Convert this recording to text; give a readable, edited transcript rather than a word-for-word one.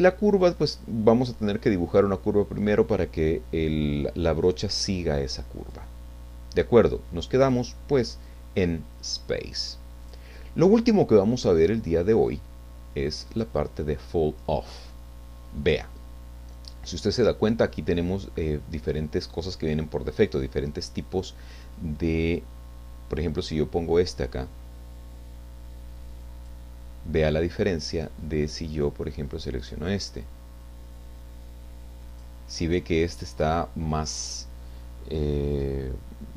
La curva, pues vamos a tener que dibujar una curva primero para que la brocha siga esa curva. De acuerdo, nos quedamos pues en space. Lo último que vamos a ver el día de hoy es la parte de fall off. Vea, si usted se da cuenta, aquí tenemos diferentes cosas que vienen por defecto, diferentes tipos de, por ejemplo, si yo pongo este acá, vea la diferencia de si yo, por ejemplo, selecciono este. Si ve que este está más